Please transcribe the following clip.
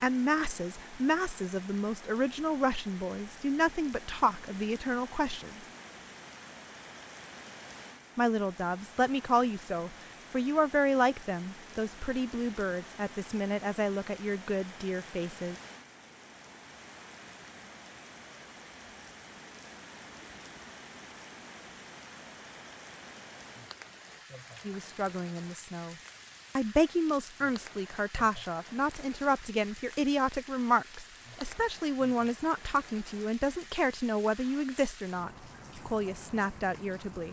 And masses of the most original Russian boys do nothing but talk of the eternal question. My little doves, let me call you so, for you are very like them, those pretty blue birds, at this minute as I look at your good, dear faces. He was struggling in the snow. I beg you most earnestly, Kartashov, not to interrupt again with your idiotic remarks, especially when one is not talking to you and doesn't care to know whether you exist or not, Kolya snapped out irritably.